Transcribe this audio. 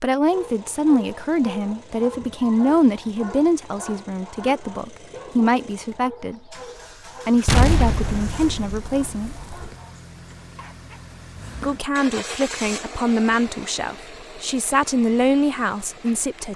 But at length it suddenly occurred to him that if it became known that he had been into Elsie's room to get the book, he might be suspected, and he started up with the intention of replacing it. A candle flickering upon the mantel shelf, she sat in the lonely house and sipped her